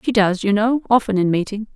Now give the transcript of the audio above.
He does, you know, often in meeting.